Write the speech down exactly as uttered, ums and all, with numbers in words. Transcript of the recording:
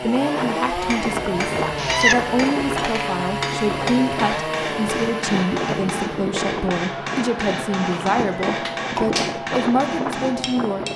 The man on the back turned his face, so that only his profile showed clean-cut and skated chin against the close-shut door. Egypt had seemed desirable, but if Margaret was going to New York,